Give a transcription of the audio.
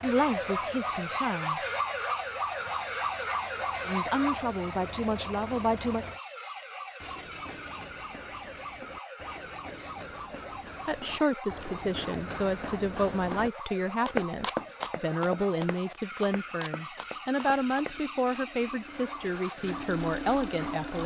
Life was his concern. And he's untroubled by too much love or by too much... Cut short this petition so as to devote my life to your happiness, venerable inmates of Glenfern. And about a month before her favoured sister received her more elegant apparition,